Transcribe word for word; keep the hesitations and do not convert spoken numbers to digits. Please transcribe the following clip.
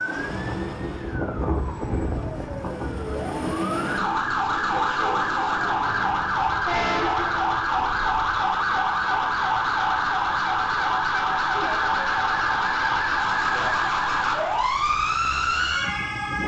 (no speech)